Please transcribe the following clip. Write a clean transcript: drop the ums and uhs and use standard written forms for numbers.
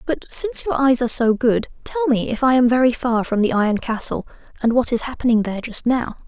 But since your eyes are so good, tell me if I am very far from the Iron Castle, and what is happening there just now."